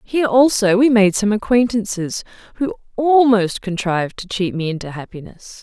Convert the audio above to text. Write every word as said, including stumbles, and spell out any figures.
Here also we made some acquaintances who almost contrived to cheat me into happiness.